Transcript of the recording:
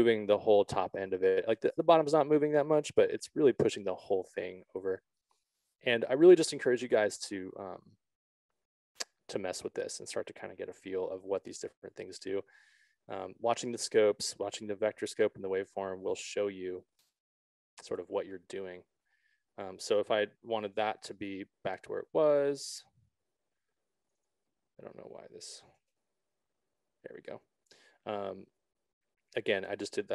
moving the whole top end of it. Like the bottom's not moving that much, but it's really pushing the whole thing over. And I really just encourage you guys to mess with this and start to kind of get a feel of what these different things do. Watching the scopes, watching the vector scope and the waveform will show you sort of what you're doing. So if I wanted that to be back to where it was, I don't know why this, there we go. Again, I just did that.